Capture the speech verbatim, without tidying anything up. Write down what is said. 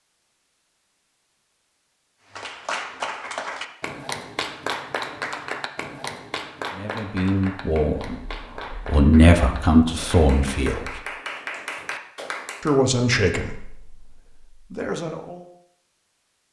Never be warm or never come to Thornfield. Was unshaken. There's an old